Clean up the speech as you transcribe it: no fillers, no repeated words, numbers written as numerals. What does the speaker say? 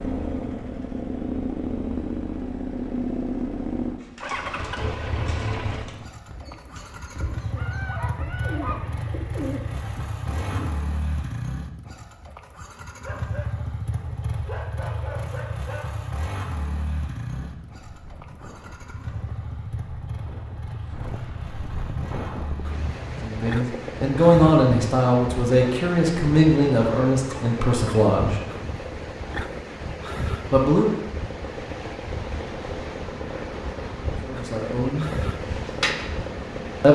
And going on in a style which was a curious commingling of earnest and persiflage. But blue? What's that, blue?